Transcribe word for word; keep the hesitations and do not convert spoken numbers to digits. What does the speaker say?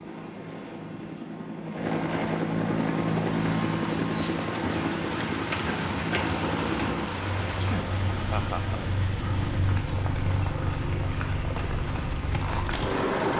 Ha ha ha.